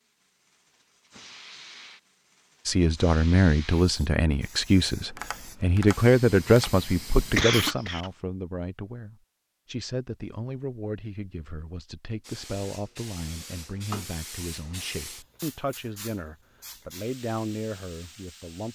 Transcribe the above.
see his daughter married to listen to any excuses, and he declared that a dress must be put together somehow for the bride to wear. She said that the only reward he could give her was to take the spell off the lion and bring him back to his own shape. He didn't touch his dinner, but laid down near her with the lump